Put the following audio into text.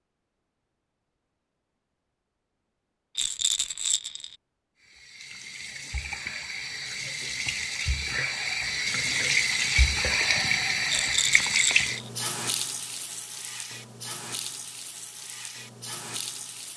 (no speech)